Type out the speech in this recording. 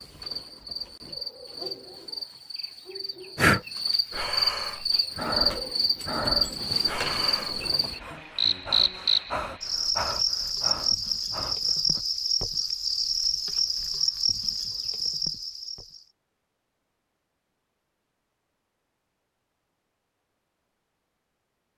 (no speech)